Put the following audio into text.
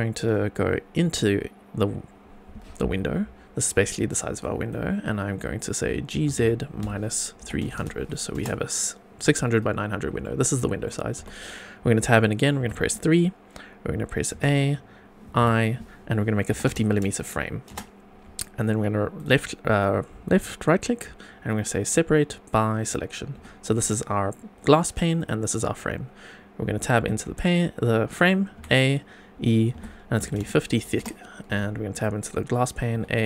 going to go into the window. This is basically the size of our window, and I'm going to say GZ minus 300. So we have a 600 by 900 window. This is the window size. We're going to tab in again. We're going to press 3. We're going to press A, I, and we're going to make a 50mm frame. And then we're going to left right click, and we're going to say separate by selection. So this is our glass pane, and this is our frame. We're going to tab into the frame, A, E, and it's going to be 50 thick. And we're going to tab into the glass pane, A,